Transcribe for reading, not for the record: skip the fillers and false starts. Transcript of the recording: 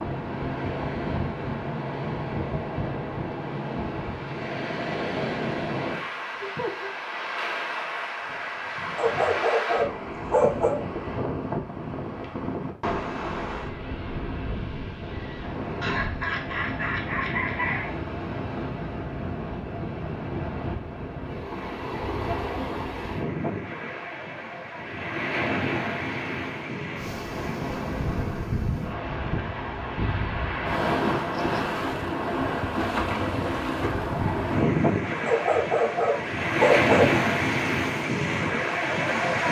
(no speech)